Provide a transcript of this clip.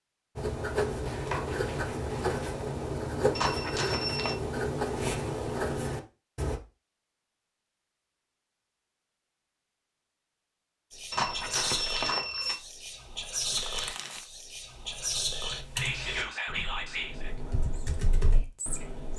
(no speech)